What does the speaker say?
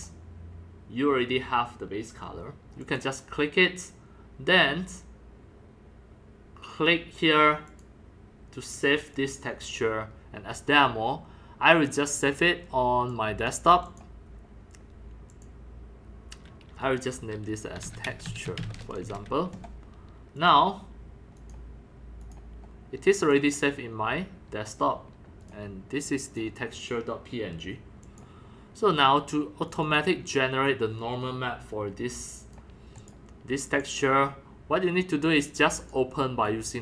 you already have the base color. You can just click it, then click here to save this texture, and as demo, I will just save it on my desktop. I will just name this as texture, for example. Now, it is already saved in my desktop, and this is the texture.png. So now to automatically generate the normal map for this texture, what you need to do is just open by using